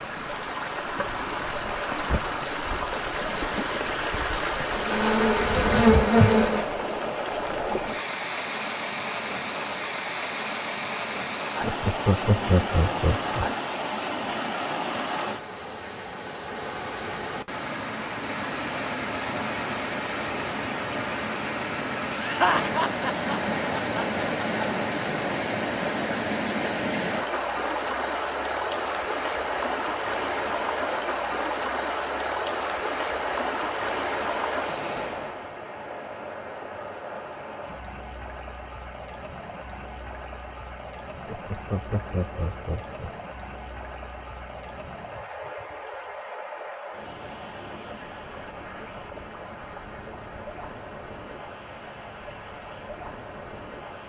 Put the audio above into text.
(no speech)